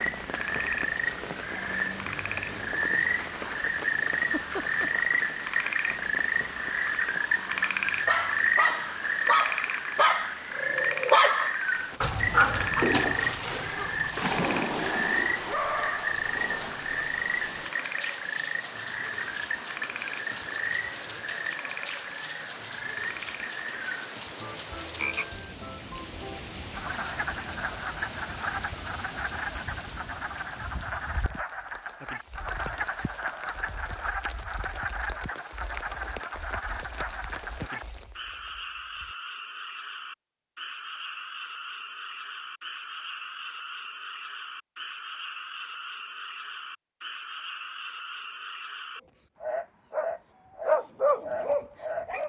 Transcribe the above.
(no speech)